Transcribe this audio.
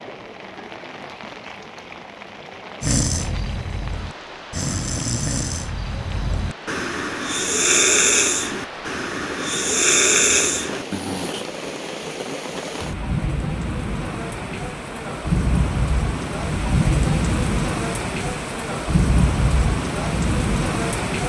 (no speech)